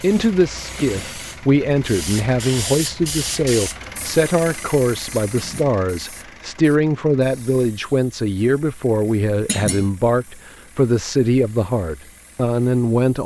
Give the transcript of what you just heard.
Into the skiff we entered, and having hoisted the sail, set our course by the stars, steering for that village whence a year before we had embarked for the city of the heart, and then went